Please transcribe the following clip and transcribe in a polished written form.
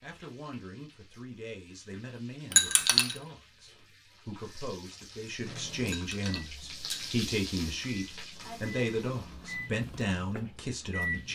After wandering for 3 days, they met a man with 3 dogs, who proposed that they should exchange animals, he taking the sheep, and they the dogs, bent down and kissed it on the cheek.